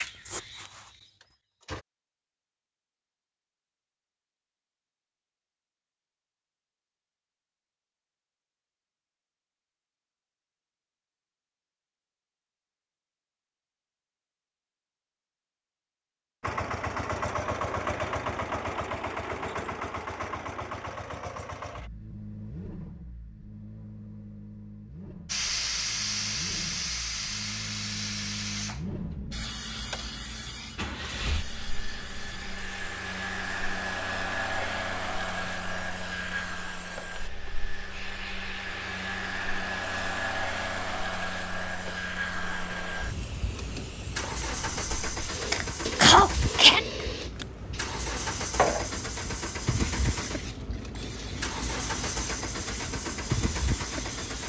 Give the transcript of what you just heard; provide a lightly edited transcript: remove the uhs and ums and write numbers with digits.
(no speech)